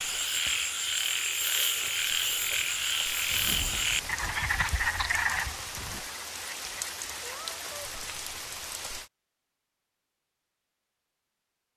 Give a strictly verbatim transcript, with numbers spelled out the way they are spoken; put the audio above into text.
(no speech)